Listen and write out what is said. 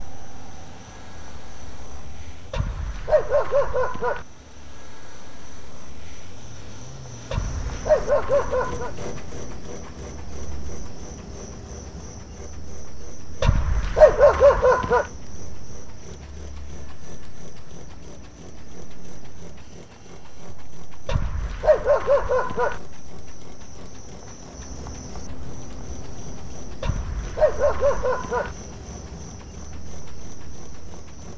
(no speech)